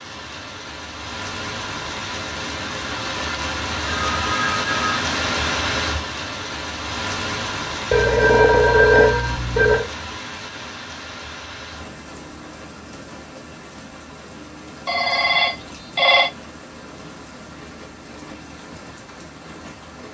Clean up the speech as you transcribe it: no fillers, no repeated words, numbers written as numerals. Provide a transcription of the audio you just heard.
(no speech)